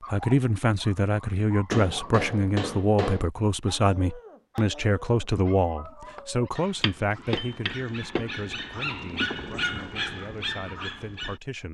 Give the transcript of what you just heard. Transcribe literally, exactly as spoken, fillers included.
I could even fancy that I could hear your dress brushing against the wallpaper close beside me, in his chair close to the wall. So close, in fact, that he could hear Miss Baker's grenadine brushing against the other side of the thin partition.